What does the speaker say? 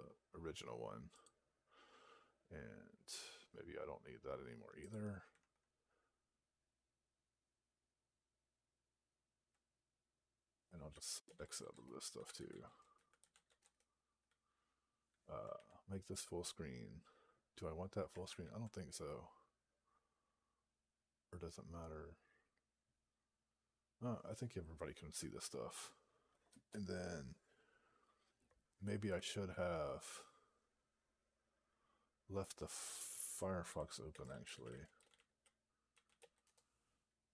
original one. And maybe I don't need that anymore either. And I'll just exit out of this stuff too. Make this full screen. Do I want that full screen? I don't think so. Or does it matter? I think everybody can see this stuff. And then maybe I should have left the Firefox open actually.